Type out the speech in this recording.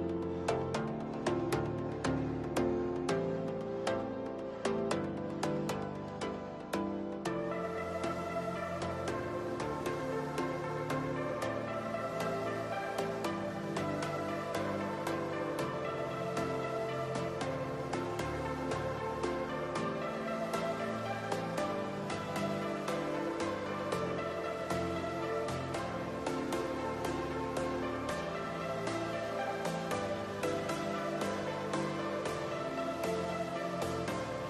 (no speech)